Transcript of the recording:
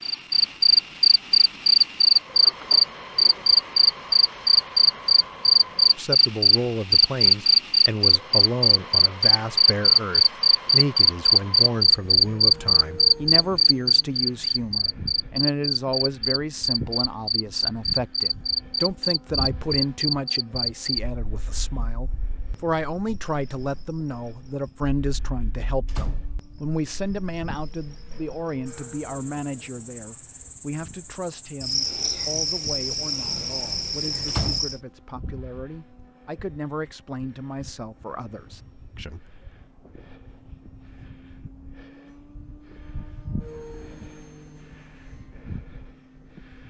Perceptible roll of the plains, and was alone on a vast bare earth, naked as when born from the womb of time. He never fears to use humor, and it is always very simple and obvious and effective. Don't think that I put in too much advice, he added with a smile, for I only try to let them know that a friend is trying to help them. When we send a man out to the Orient to be our manager there, we have to trust him all the way or not at all. What is the secret of its popularity? I could never explain to myself or others.